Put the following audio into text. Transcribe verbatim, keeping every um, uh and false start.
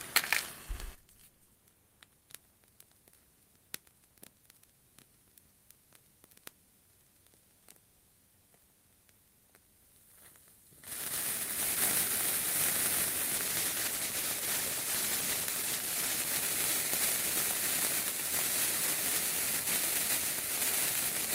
(no speech)